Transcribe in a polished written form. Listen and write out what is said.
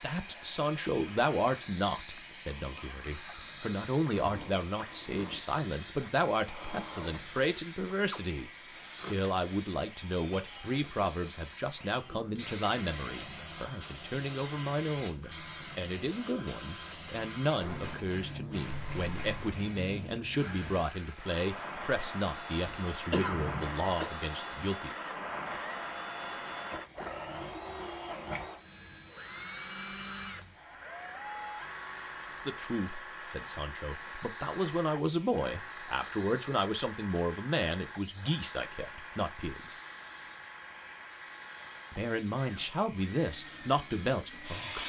"That, Sancho, thou art not," said Don Quixote, "for not only art thou not sage Silence, but thou art pestilent Prate and Perversity. Still I would like to know what 3 proverbs have just now come into thy memory, for I have been turning over mine own, and it is a good one, and none occurs to me. When equity may and should be brought into play, press not the utmost rigor of the law against the guilty." "The truth," said Sancho, "but that was when I was a boy. Afterwards, when I was something more of a man, it was geese I kept, not pigs." "Bear in mind shall be this, not to belch